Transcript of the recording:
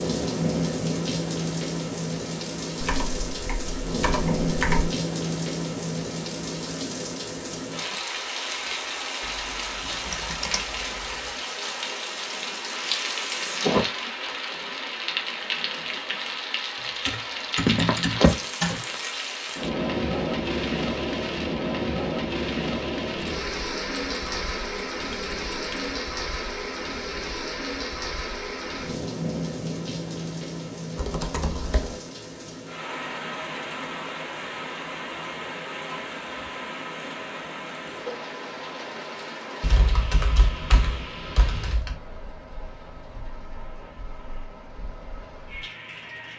(no speech)